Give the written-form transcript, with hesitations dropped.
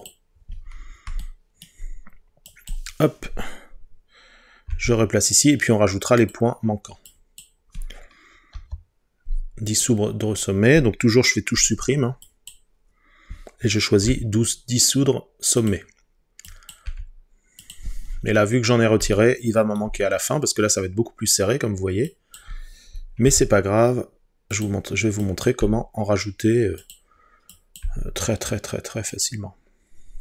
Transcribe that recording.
Hop, je replace ici, et puis on rajoutera les points manquants. Dissoudre au sommet, donc toujours je fais touche supprime, hein, et je choisis dissoudre sommet. Mais là, vu que j'en ai retiré, il va m'en manquer à la fin, parce que là, ça va être beaucoup plus serré, comme vous voyez. Mais c'est pas grave, je vais vous montrer comment en rajouter très facilement.